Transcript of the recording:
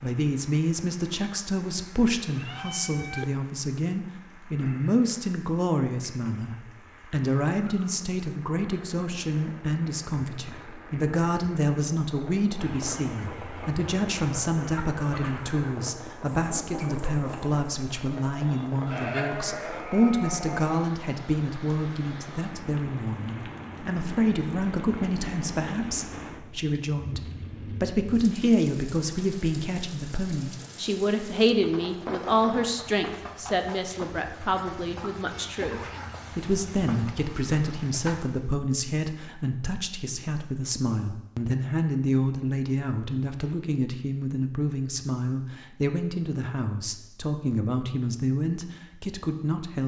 By these means Mr. Chexter was pushed and hustled to the office again in a most inglorious manner, and arrived in a state of great exhaustion and discomfiture. In the garden there was not a weed to be seen, and to judge from some dapper gardening tools, a basket and a pair of gloves which were lying in one of the walks, old Mr. Garland had been at work in it that very morning. "I'm afraid you've rung a good many times, perhaps," she rejoined, "but we couldn't hear you because we have been catching the pony." "She would have hated me with all her strength," said Miss Lebret, probably with much truth. It was then that he had presented himself at the pony's head and touched his hat with a smile, and then handed the old lady out, and after looking at him with an approving smile, they went into the house, talking about him as they went. Kit could not help